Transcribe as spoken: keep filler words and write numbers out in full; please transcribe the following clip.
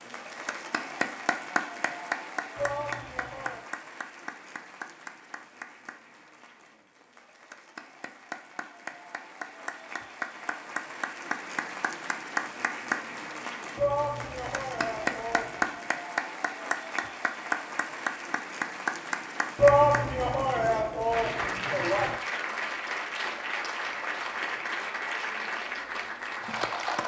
(no speech)